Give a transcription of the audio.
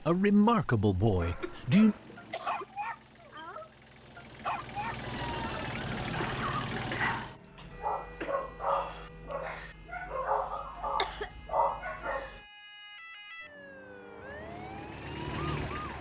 A remarkable boy. Do you...